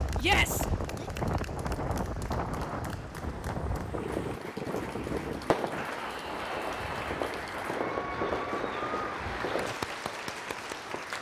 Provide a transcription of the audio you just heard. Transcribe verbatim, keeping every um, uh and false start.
Yes!